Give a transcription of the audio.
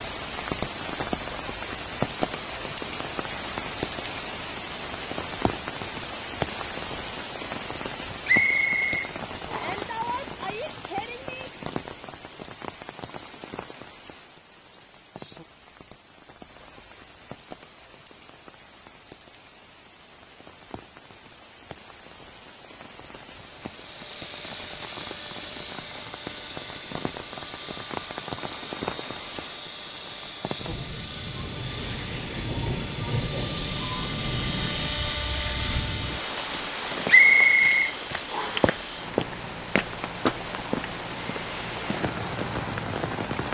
(no speech)